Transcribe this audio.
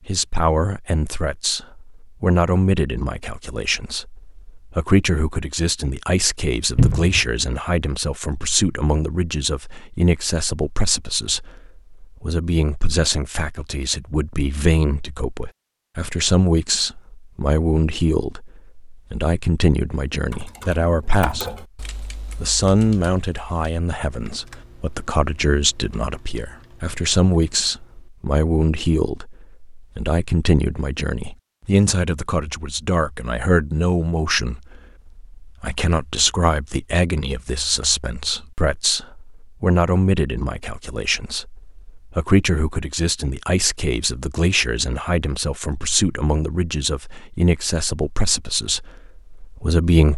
His power and threats were not omitted in my calculations. A creature who could exist in the ice caves of the glaciers and hide himself from pursuit among the ridges of inaccessible precipices was a being possessing faculties it would be vain to cope with. After some weeks, my wound healed, and I continued my journey. That hour passed. The sun mounted high in the heavens, but the cottagers did not appear. After some weeks, my wound healed, and I continued my journey. The inside of the cottage was dark, and I heard no motion. I cannot describe the agony of this suspense. Threats were not omitted in my calculations. A creature who could exist in the ice caves of the glaciers and hide himself from pursuit among the ridges of inaccessible precipices was a being